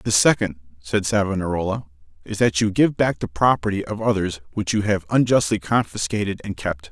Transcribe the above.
The second, said Savonarola, is that you give back the property of others which you have unjustly confiscated and kept.